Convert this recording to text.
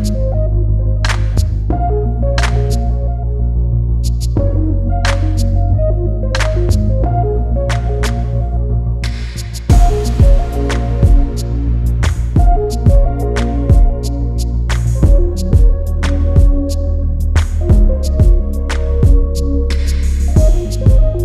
(no speech)